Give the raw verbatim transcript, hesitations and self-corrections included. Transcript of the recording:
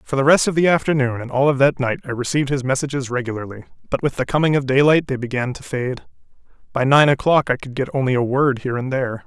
For the rest of the afternoon and all of that night, I received his messages regularly, but with the coming of daylight, they began to fade. By nine o'clock, I could get only a word here and there.